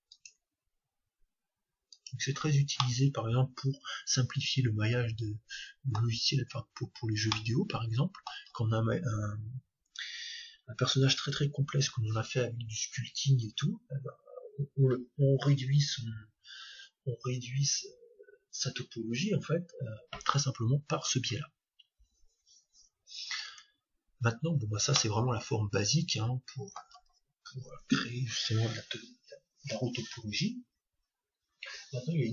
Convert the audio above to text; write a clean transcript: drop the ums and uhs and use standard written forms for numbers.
C'est très utilisé par exemple pour simplifier le maillage de logiciels, enfin, pour les jeux vidéo par exemple, quand on a un personnage très complexe qu'on en a fait avec du sculpting et tout, on réduit sa topologie en fait très simplement par ce biais là. Maintenant bon, ça c'est vraiment la forme basique hein, pour créer justement de la rotopologie. Maintenant il y a